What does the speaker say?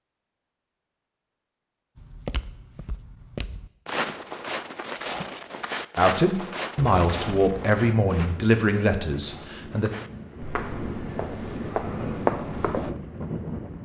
Out it miles to walk every morning delivering letters, and the